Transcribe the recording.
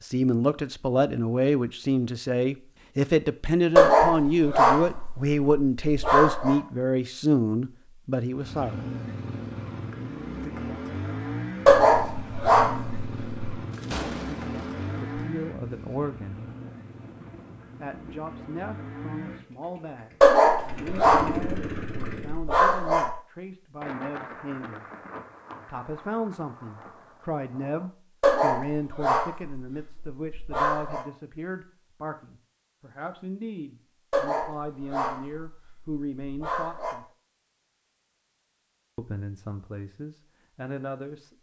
Seaman looked at Spilett in a way which seemed to say, "If it depended upon you to do it, we wouldn't taste roast meat very soon." But he was silent. The peal of an organ. At Jop's neck hung a small bag, and in the bag was found a little mark traced by Neb's hand. "Top has found something!" cried Neb, who ran toward a thicket in the midst of which the dog had disappeared, barking. "Perhaps, indeed," replied the engineer, who remained thoughtful. Open in some places, and in others